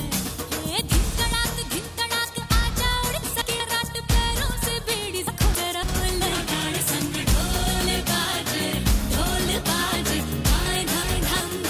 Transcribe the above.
(no speech)